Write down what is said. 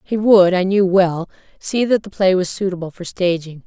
He would, I knew well, see that the play was suitable for staging.